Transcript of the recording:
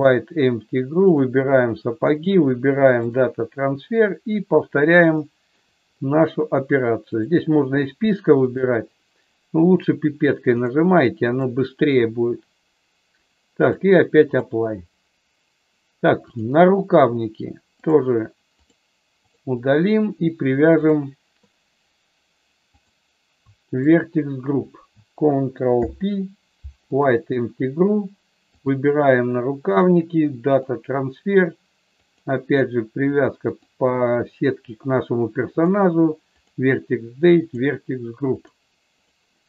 White Empty игру, выбираем сапоги, выбираем Data Transfer и повторяем нашу операцию. Здесь можно из списка выбирать, но лучше пипеткой нажимаете, оно быстрее будет. Так, и опять Apply. Так, нарукавники тоже удалим и привяжем Vertex Group. Ctrl-P, White Empty Group. Выбираем нарукавники, Data Transfer. Опять же привязка по сетке к нашему персонажу. Vertex Date, Vertex Group.